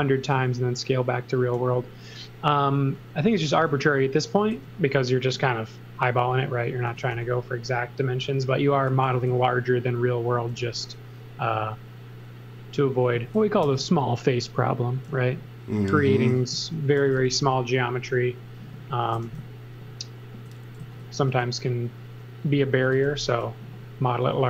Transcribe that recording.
100 times and then scale back to real world. I think it's just arbitrary at this point because you're just kind of eyeballing it, right? You're not trying to go for exact dimensions, but you are modeling larger than real world just to avoid what we call the small face problem, right? Mm-hmm. Creating very, very small geometry sometimes can be a barrier, so model it large.